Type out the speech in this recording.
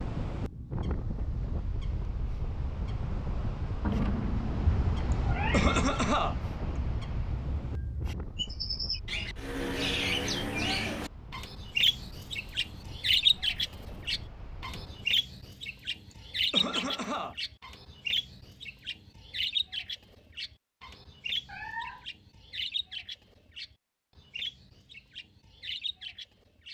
(no speech)